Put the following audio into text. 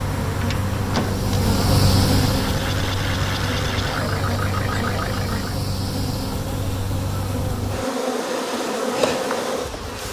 (no speech)